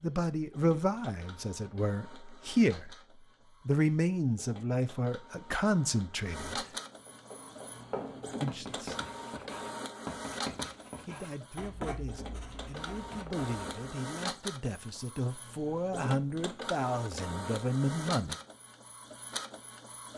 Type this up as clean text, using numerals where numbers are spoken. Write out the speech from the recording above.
The body revives, as it were, here. The remains of life are concentrated. He died 3 or 4 days ago, and would you believe it, he left a deficit of $400,000 government money.